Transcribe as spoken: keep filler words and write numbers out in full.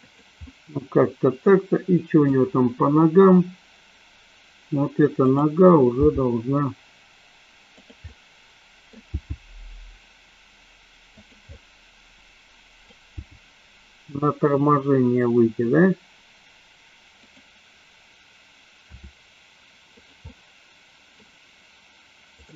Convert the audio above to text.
как-то так-то. И что у него там по ногам? Вот эта нога уже должна на торможение выйти, да?